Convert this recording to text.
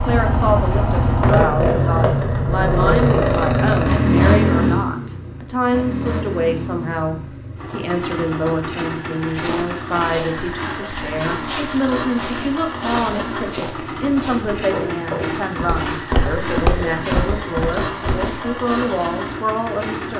Clara saw the lift of his brows and thought, my mind was my own, married or not. Time slipped away somehow. He answered in lower tones than usual and sighed as he took his chair. Miss Middleton, if you look on at Pritchett, in comes a sailor man with 10 run. Her fiddle matted on the floor, old paper on the walls were all undisturbed.